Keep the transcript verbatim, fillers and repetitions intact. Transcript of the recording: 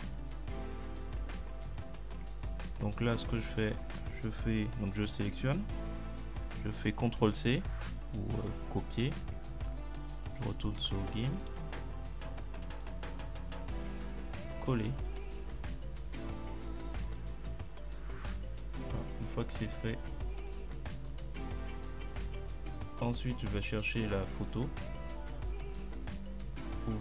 Donc là, ce que je fais, je fais, donc je sélectionne, je fais contrôle C ou euh, copier, je retourne sur Game, coller. Voilà, une fois que c'est fait, ensuite je vais chercher la photo.